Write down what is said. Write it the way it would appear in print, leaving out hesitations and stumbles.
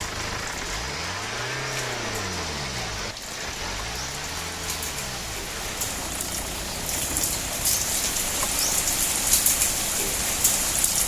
(no speech)